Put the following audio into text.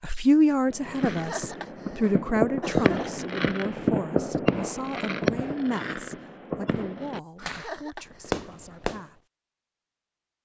A few yards ahead of us, through the crowded trunks of the dwarf forest, we saw a grey mass like the wall of a fortress cross our path.